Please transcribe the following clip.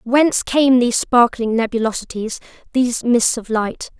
Whence came these sparkling nebulosities, these mists of light?